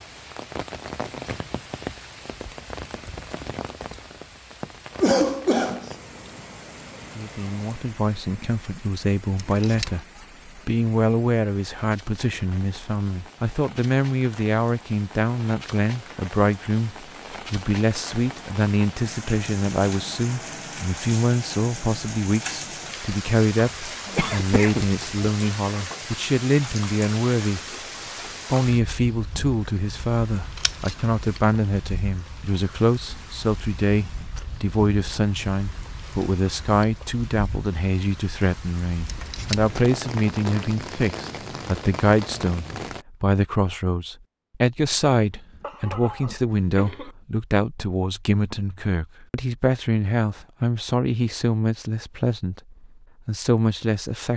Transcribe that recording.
What advice and comfort he was able, by letter, being well aware of his hard position in his family. I thought the memory of the hour I came down that glen, a bridegroom, would be less sweet than the anticipation that I was soon, in a few months or possibly weeks, to be carried up and laid in its lonely hollow, which should Linton be unworthy, only a feeble tool to his father. I cannot abandon her to him. It was a close, sultry day, devoid of sunshine, but with a sky too dappled and hazy to threaten rain, and our place of meeting had been fixed at the guide stone by the crossroads. Edgar sighed, and walking to the window, looked out towards Gimmerton Kirk. But he's better in health. I'm sorry he's so much less pleasant, and so much less affectionate.